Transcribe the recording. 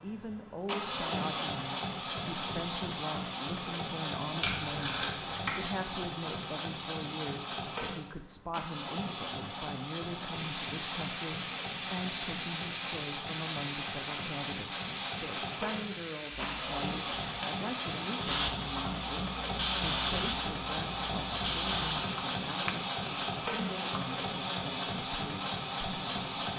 Even old Diogenes, who spent his life looking for an honest man, would have to admit every 4 years that he could spot him instantly by merely coming to this country and picking his choice from among the several candidates. "They're stunning girls, I tell you. I'd like you to meet them if you want to." His face would wax like a poor man's smile. "Yes, honestly, Frank," he approved.